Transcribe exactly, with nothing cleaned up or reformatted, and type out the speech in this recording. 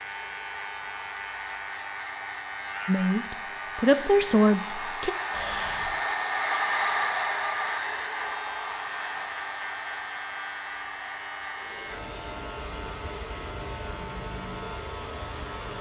moved, put up their swords, kick.